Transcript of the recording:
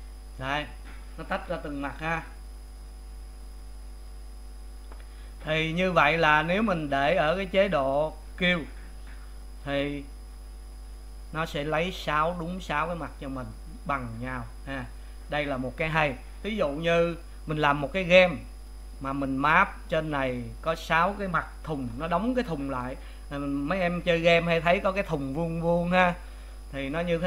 Đấy, nó tách ra từng mặt ha. Thì như vậy là nếu mình để ở cái chế độ Q thì nó sẽ lấy đúng 6 cái mặt cho mình bằng nhau ha. Đây là một cái hay. Ví dụ như mình làm một cái game mà mình map trên này có 6 cái mặt thùng, nó đóng cái thùng lại. Mấy em chơi game hay thấy có cái thùng vuông vuông ha, thì nó như thế